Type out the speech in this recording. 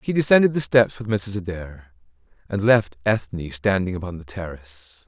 He descended the steps with Mrs. Adair, and left Ethne standing upon the terrace.